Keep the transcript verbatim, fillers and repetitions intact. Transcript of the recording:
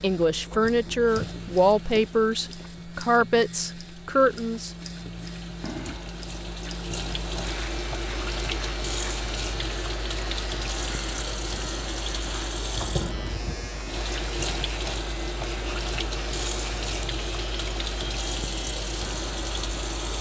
English furniture, wallpapers, carpets, curtains.